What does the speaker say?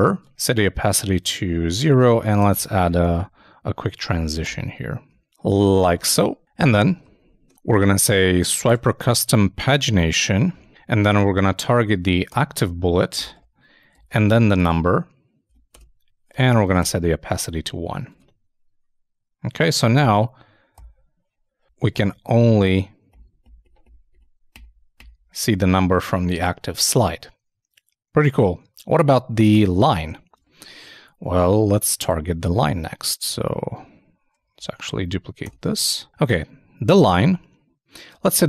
set the opacity to 0, and let's add a quick transition here, like so. And then we're going to say Swiper custom pagination, and then we're going to target the active bullet, and then the number, and we're going to set the opacity to 1. Okay, so now we can only see the number from the active slide. Pretty cool. What about the line? Well, let's target the line next. So let's actually duplicate this. Okay, the line. Let's set